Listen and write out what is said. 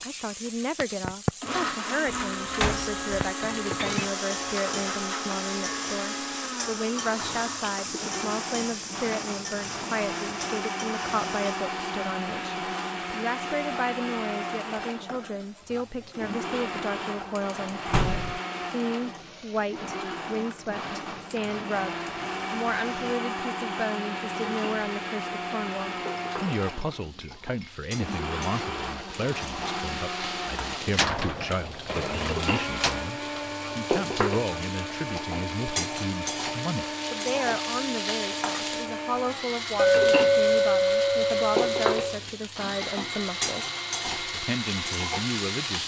I thought he'd never get off. That's a hurricane, she whispered to Rebecca, who was bending over a spirit lamp in the small room next door. The wind rushed outside, but the small flame of the spirit lamp burnt quietly, shaded from the cot by a book stood on edge. Exasperated by the noise, yet loving children, Steele picked nervously at the dark little coils on his palette. Clean, white, wind-swept, sand-rubbed, a more unpolluted piece of bone existed nowhere on the coast of Cornwall. When you are puzzled to account for anything remarkable in a clergyman's conduct, I don't care for the poor child to collect the nomination from him. You can't be wrong in attributing his motive to money. But there, on the very top, is a hollow full of water with a sandy bottom, with a ball of jelly stuck to the side and some mussels. Attending to his new religious